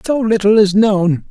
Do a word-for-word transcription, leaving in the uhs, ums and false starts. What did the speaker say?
though little is known.